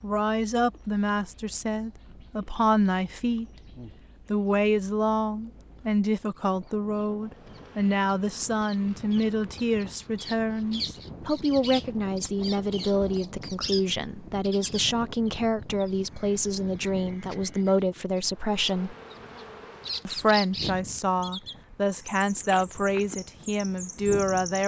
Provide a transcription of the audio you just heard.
"Rise up," the Master said, "upon thy feet. The way is long, and difficult the road, and now the sun to Middle Tierce returns." Hope you will recognize the inevitability of the conclusion, that it is the shocking character of these places in the dream that was the motive for their suppression. "The French I saw, thus canst thou praise it, him of Dura, their